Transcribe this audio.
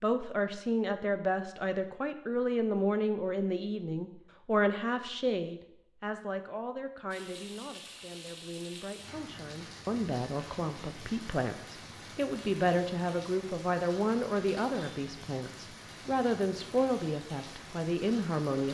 Both are seen at their best either quite early in the morning or in the evening, or in half shade, as like all their kind they do not expand their bloom in bright sunshine. One bed or clump of peat plants. It would be better to have a group of either one or the other of these plants, rather than spoil the effect by the inharmonious